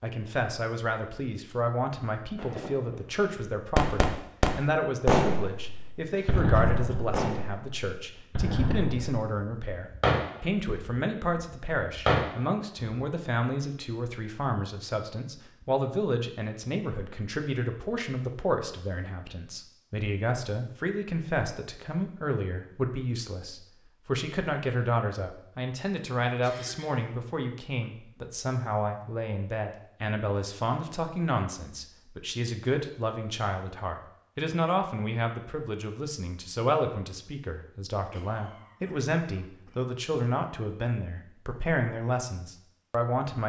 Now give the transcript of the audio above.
I confess I was rather pleased, for I wanted my people to feel that the church was their property, and that it was their privilege, if they could regard it as a blessing to have the church, to keep it in decent order and repair. Came to it from many parts of the parish, amongst whom were the families of 2 or 3 farmers of substance, while the village and its neighbourhood contributed a portion of the poorest of their inhabitants. Lady Augusta freely confessed that to come earlier would be useless, for she could not get her daughters up. "I intended to write it out this morning before you came, but somehow I lay in bed." Annabel is fond of talking nonsense, but she is a good, loving child at heart. It is not often we have the privilege of listening to so eloquent a speaker as Dr. Lamb. It was empty, though the children ought to have been there, preparing their lessons. I wanted my